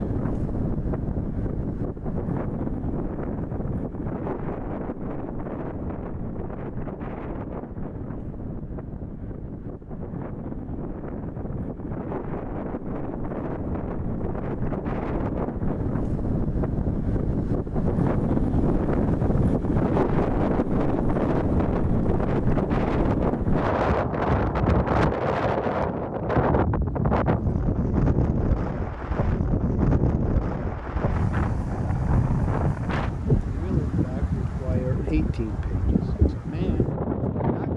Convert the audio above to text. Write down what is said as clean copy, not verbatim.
18 pages. Man.